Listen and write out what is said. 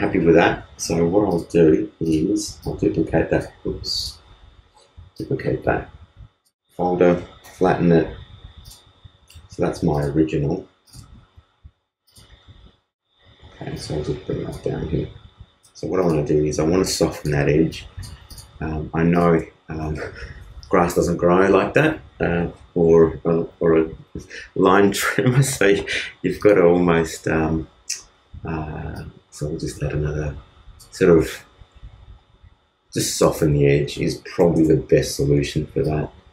happy with that. So what I'll do is I'll duplicate that. Oops. Duplicate that folder, flatten it. So that's my original. Okay, so I'll just bring that down here. So what I want to do is I want to soften that edge. I know grass doesn't grow like that, or a line trimmer, so you've got to almost, so we'll just add another sort of, just soften the edge is probably the best solution for that.